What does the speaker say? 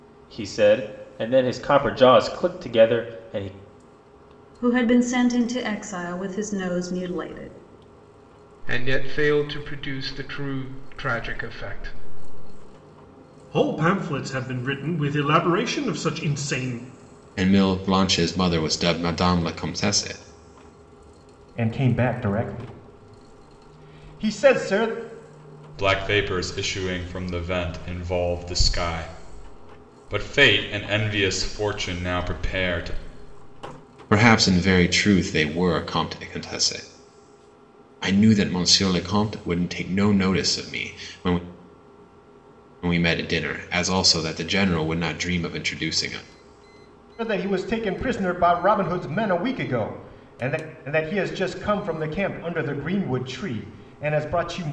he said, and then his copper jaws clicked together, and he... Who had been sent into exile with his nose mutilated. And yet failed to produce the true tragic effect. Whole pamphlets have been written with elaboration of such insane... Emile Blanche's mother was dubbed Madame la Comtesse. And came back directly. He says, sir... Black vapors issuing from the vent involved the sky. But fate and envious fortune now prepared. Perhaps in very truth they were Comte et Comtesse. I knew that Monsieur le Comte wouldn't take no notice of me when we met at dinner, as also that the General would not dream of introducing him. That he was taken prisoner by Robin Hood's men a week ago, and that he has just come from the camp under the greenwood tree, and has brought you